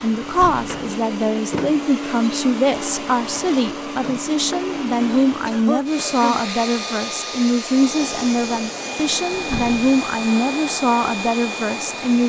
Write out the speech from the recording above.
And the cause is that there is lately come to this, our city, a physician than whom I never saw a better versed in diseases and their remedies.